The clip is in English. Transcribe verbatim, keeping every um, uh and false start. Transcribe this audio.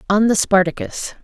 On the Spartacus.